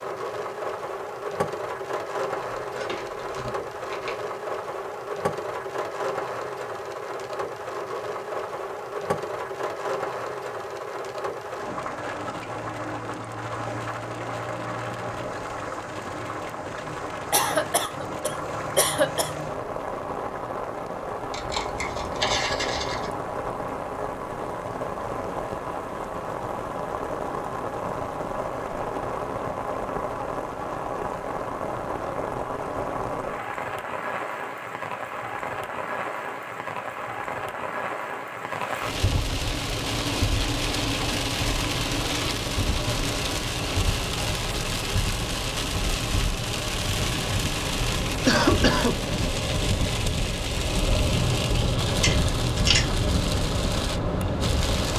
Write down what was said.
(no speech)